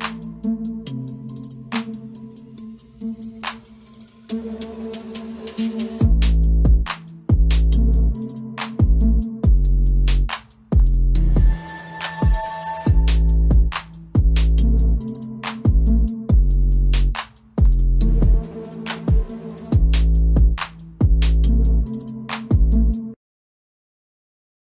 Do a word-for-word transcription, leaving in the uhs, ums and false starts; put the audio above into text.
(no speech)